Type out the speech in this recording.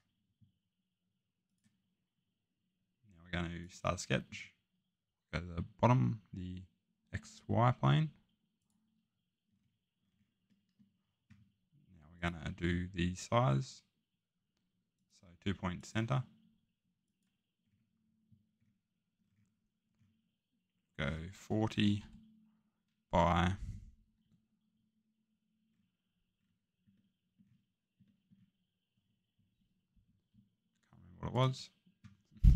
Now we're going to start a sketch. Go to the bottom, the XY plane. Now we're going to do the size. So 2-point center. Go 40 by 'Can't remember what it was.